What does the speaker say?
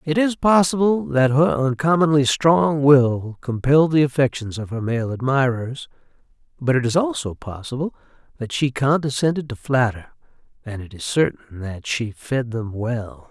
It is possible that her uncommonly strong will compelled the affections of her male admirers, but it is also possible that she condescended to flatter, and it is certain that she fed them well.